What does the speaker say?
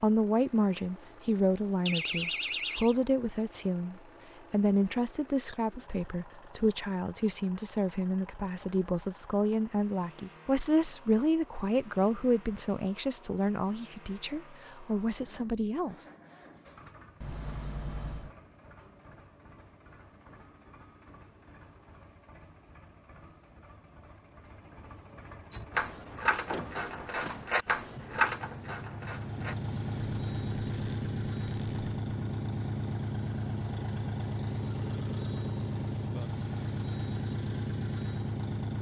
On the white margin he wrote a line or two, folded it without sealing, and then entrusted this scrap of paper to a child who seemed to serve him in the capacity both of scullion and lackey. Was this really the quiet girl who had been so anxious to learn all he could teach her, or was it somebody else?